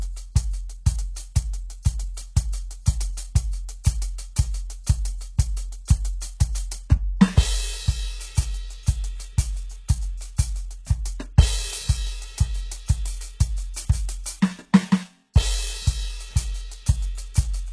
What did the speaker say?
(no speech)